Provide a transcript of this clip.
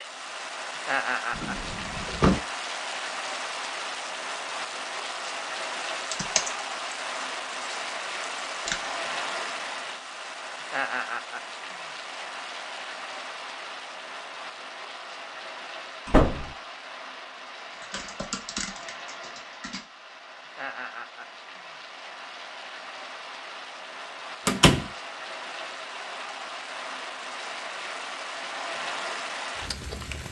(no speech)